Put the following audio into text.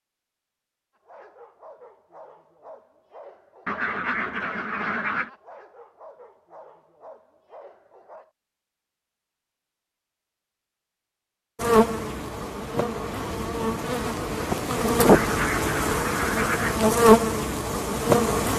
(no speech)